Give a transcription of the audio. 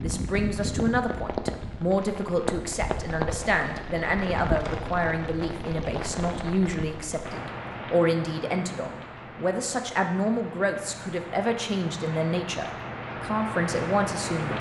This brings us to another point, more difficult to accept and understand than any other requiring belief in a base not usually accepted, or indeed entered on. Whether such abnormal growths could have ever changed in their nature, conference at once assumed